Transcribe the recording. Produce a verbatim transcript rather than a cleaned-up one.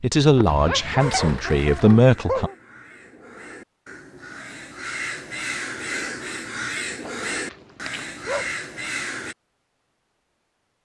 It is a large, handsome tree of the myrtle kind.